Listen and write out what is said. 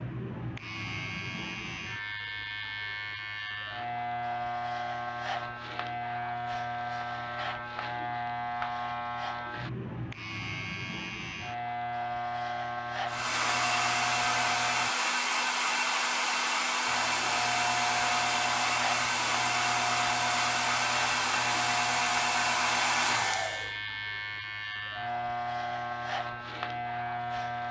(no speech)